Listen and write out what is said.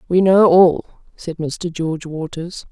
"We know all," said Mr. George Waters.